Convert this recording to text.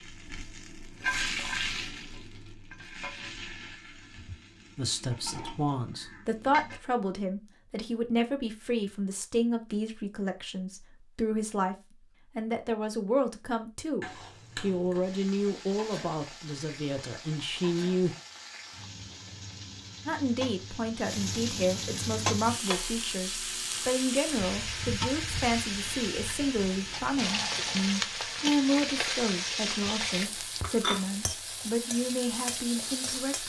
The steps that want. The thought troubled him that he would never be free from the sting of these recollections through his life, and that there was a world to come too. He already knew all about Lizaveta, and she knew... Not indeed point out in detail its most remarkable features, but in general, the brute's fancy to see is singularly charming. I am more disposed, like your often, said the man, but you may have been incorrect